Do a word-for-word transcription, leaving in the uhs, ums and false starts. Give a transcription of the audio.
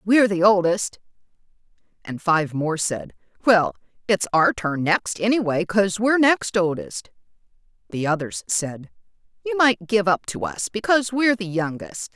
"We're the oldest." And five more said, "Well, it's our turn next anyway, 'cause we're next oldest." The others said, "You might give up to us because we're the youngest."